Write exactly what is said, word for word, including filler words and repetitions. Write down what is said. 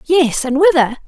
Yes, and whither?